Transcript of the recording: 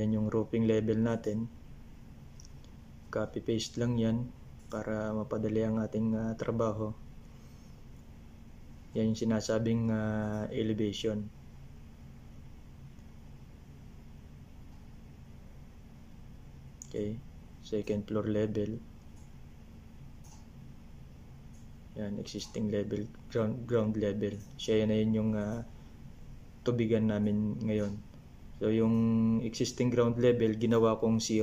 Yan yung roofing level natin. Copy paste lang yan para mapadali ang ating trabaho. Yan yung sinasabing elevation. Okay, second floor level. Yan, existing level, ground level. Siya na yun yung tubigan namin ngayon. So yung existing ground level, ginawa kong 0.